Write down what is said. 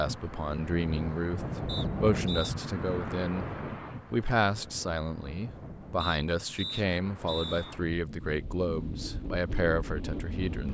upon dreaming Ruth motioned us to go within. We passed silently. Behind us she came, followed by 3 of the great globes, by a pair of her tetrahedrons.